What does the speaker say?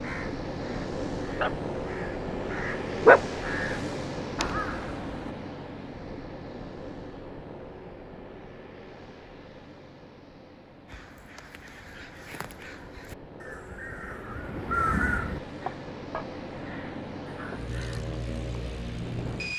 (no speech)